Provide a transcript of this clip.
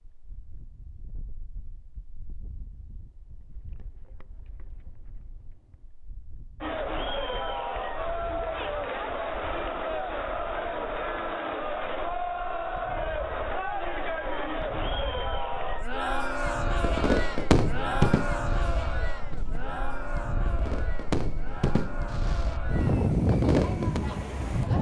(no speech)